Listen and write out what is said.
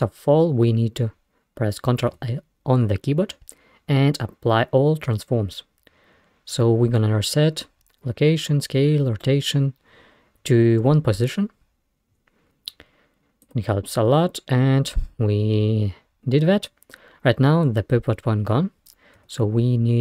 of all, we need to press Ctrl-A on the keyboard and apply all transforms. So we're gonna reset location, scale, rotation to one position. It helps a lot, and we did that. Right now the pivot point gone, so we need